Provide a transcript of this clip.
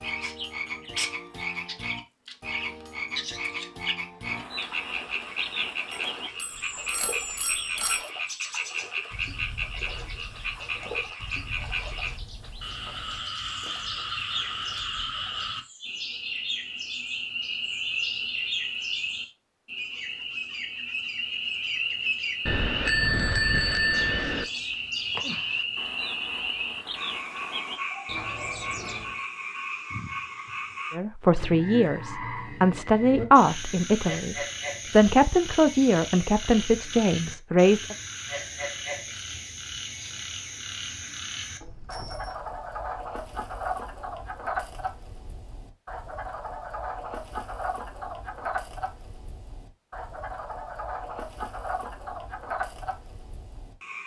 For 3 years, and studied art in Italy. Then Captain Crozier and Captain Fitzjames raised